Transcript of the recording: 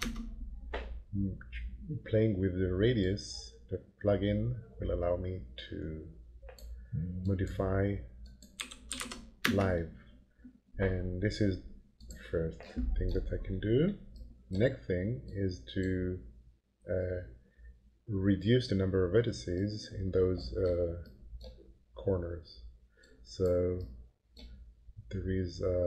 playing with the radius, the plugin will allow me to modify live, and this is the first thing that I can do. Next thing is to reduce the number of vertices in those corners. So there is